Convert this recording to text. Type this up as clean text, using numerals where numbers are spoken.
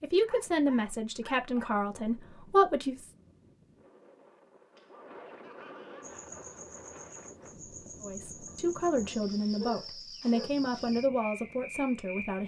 If you could send a message to Captain Carlton, what would you... Two colored children in the boat, and they came up under the walls of Fort Sumter without a